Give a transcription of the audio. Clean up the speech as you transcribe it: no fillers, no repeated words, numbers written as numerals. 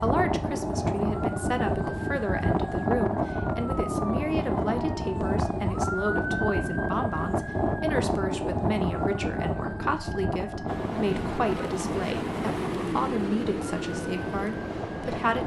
A large Christmas tree had been set up at the further end of the room, and with its myriad of lighted tapers and its load of toys and bonbons, interspersed with many a richer and more costly gift, made quite a display. Autumn needed such a safeguard, but had it